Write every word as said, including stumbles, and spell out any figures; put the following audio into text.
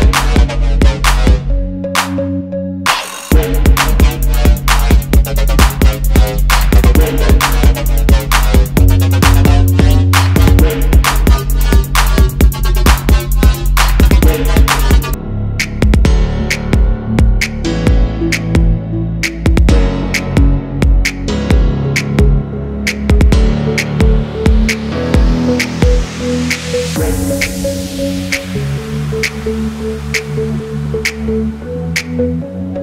(no speech)